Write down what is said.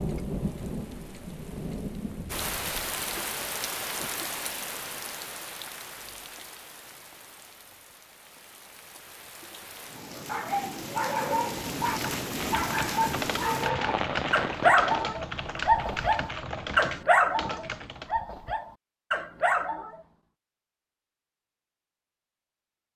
(no speech)